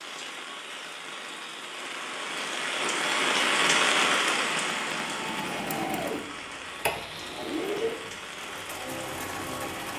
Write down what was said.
(no speech)